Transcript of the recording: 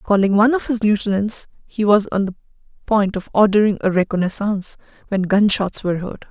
Calling one of his lieutenants, he was on the point of ordering a reconnaissance when gunshots were heard.